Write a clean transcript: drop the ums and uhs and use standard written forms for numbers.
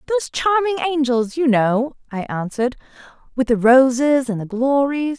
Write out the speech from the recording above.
"Those charming angels, you know," I answered, "with the roses and the glories."